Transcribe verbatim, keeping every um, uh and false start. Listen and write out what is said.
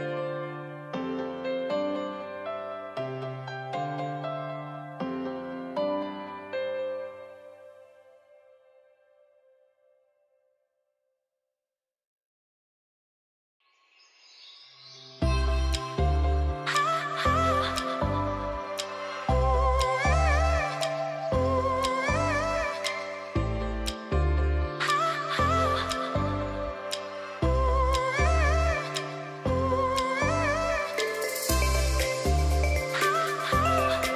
(no speech)